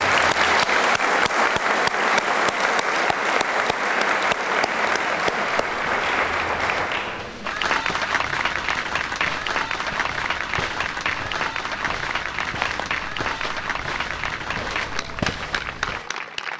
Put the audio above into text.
(no speech)